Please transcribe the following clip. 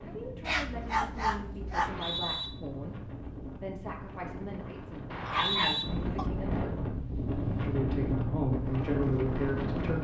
Have you tried letting the community take a my black horn? Then sacrificing the knights and bowing mostly to the king alone? After they've taken the home, they generally will give it to Turkey.